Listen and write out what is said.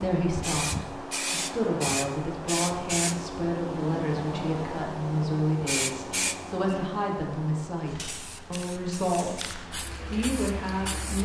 There he stopped. He stood a while with his broad hands spread over the letters which he had cut in those early days, so as to hide them from his sight. Oh, resolve, he would have